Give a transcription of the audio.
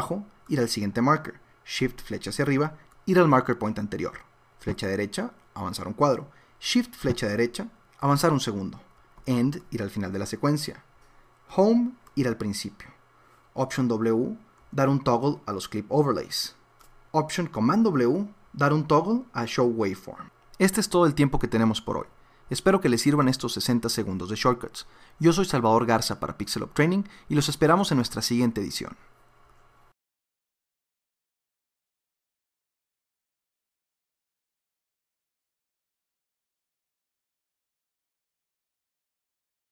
abajo, ir al siguiente marker, Shift flecha hacia arriba, ir al marker point anterior, flecha derecha, avanzar un cuadro, Shift flecha derecha, avanzar un segundo, End, ir al final de la secuencia, Home, ir al principio, Option W, dar un toggle a los clip overlays, Option Command W, dar un toggle a Show Waveform. Este es todo el tiempo que tenemos por hoy. Espero que les sirvan estos 60 segundos de shortcuts. Yo soy Salvador Garza para Pixel Training y los esperamos en nuestra siguiente edición.